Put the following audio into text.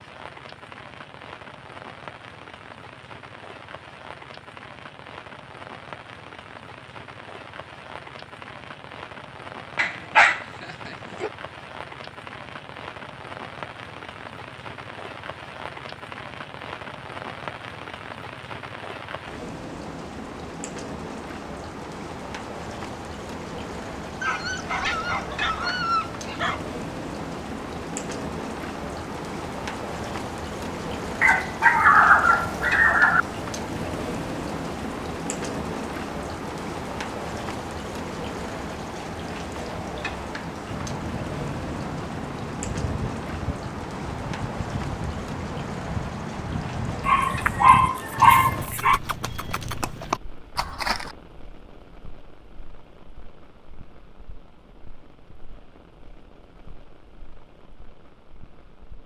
(no speech)